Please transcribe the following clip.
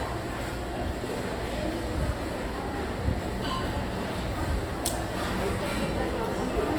(no speech)